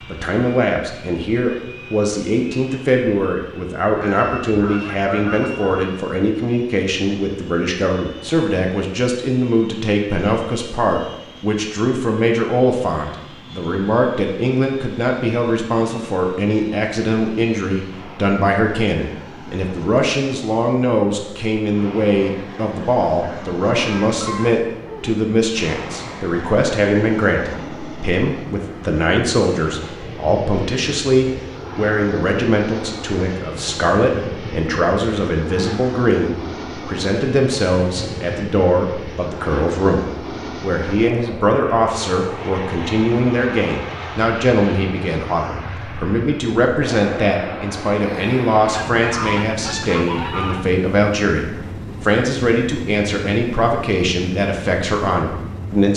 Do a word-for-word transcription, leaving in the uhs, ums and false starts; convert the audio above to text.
But time elapsed, and here was the eighteenth of February without an opportunity having been afforded for any communication with the British government. Servadac was just in the mood to take Panofka's part, which drew from Major Oliphant the remark that England could not be held responsible for any accidental injury done by her cannon, and if the Russian's long nose came in the way of the ball, the Russian must submit to the mischance. The request having been granted, Pym, with the nine soldiers, all punctiliously wearing the regimental tunic of scarlet and trousers of invisible green, presented themselves at the door of the colonel's room, where he and his brother officer were continuing their game. Now, gentlemen, he began haughtily, permit me to represent that, in spite of any loss France may have sustained in the fate of Algeria, France is ready to answer any provocation that affects her honor.